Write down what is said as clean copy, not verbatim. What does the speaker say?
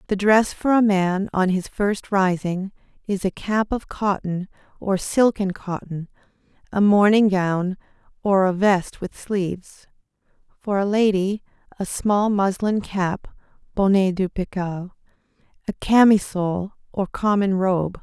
The dress for a man on his first rising is a cap of cotton or silken cotton, a morning gown, or a vest with sleeves. For a lady, a small muslin cap, bonnet du Piquet, a camisole or common robe,